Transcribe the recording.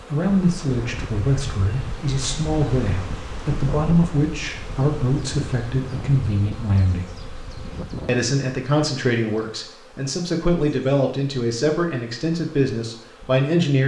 Around this ledge to the westward is a small bay, at the bottom of which our boats effected a convenient landing. Edison at the concentrating works, and subsequently developed into a separate and extensive business by an engineer